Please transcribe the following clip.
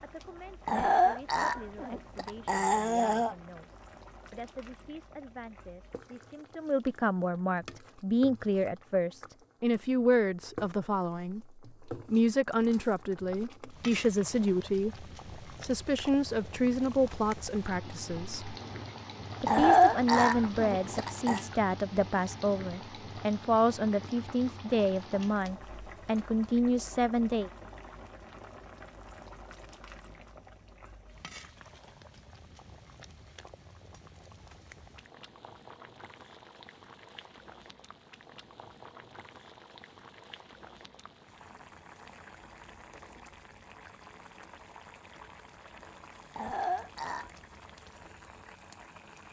At the commencement, the risk of exudation is unknown. But as the disease advances, the symptom will become more marked, being clear at first. In a few words of the following: music uninterruptedly, Isha's assiduity, suspicions of treasonable plots and practices. The feast of unleavened bread succeeds that of the Passover, and falls on the 15th day of the month, and continues 7 days.